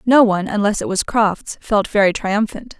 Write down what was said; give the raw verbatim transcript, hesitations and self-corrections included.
No one, unless it was Crofts, felt very triumphant.